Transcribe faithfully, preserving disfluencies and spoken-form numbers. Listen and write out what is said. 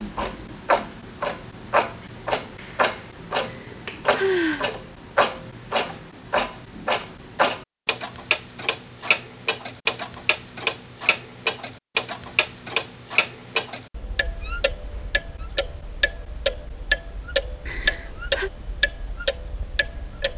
(no speech)